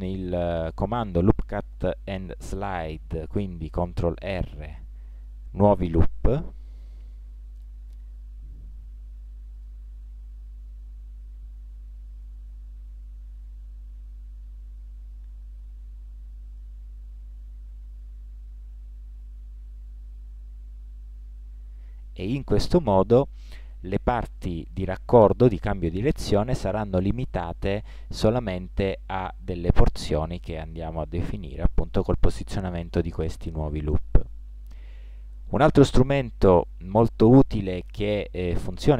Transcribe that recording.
il comando loop cut and slide, quindi CTRL R, nuovi loop, e in questo modo le parti di raccordo, di cambio di direzione, saranno limitate solamente a delle porzioni che andiamo a definire appunto col posizionamento di questi nuovi loop. Un altro strumento molto utile che funziona